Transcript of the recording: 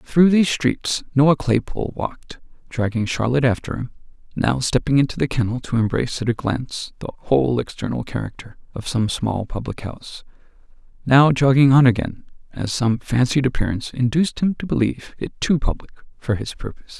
Through these streets, Noah Claypole walked, dragging Charlotte after him, now stepping into the kennel to embrace at a glance the whole external character of some small public house, now jogging on again, as some fancied appearance induced him to believe it too public for his purpose.